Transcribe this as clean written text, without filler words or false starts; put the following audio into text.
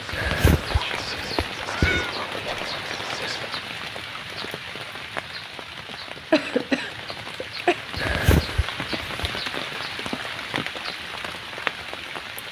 (no speech)